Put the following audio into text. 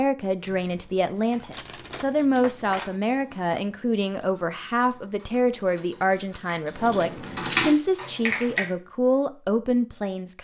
America drain into the Atlantic. Southernmost South America, including over half of the territory of the Argentine Republic, consists chiefly of a cool, open plains